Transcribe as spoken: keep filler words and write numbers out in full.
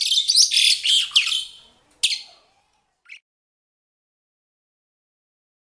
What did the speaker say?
(no speech)